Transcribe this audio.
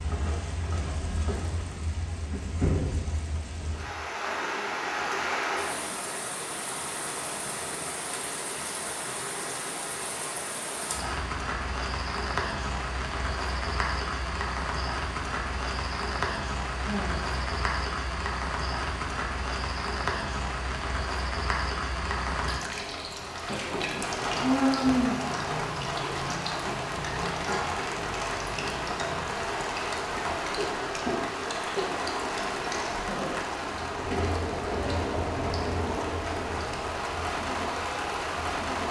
(no speech)